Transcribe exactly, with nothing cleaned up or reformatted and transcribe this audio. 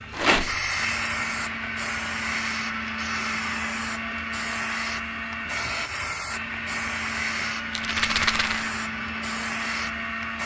(no speech)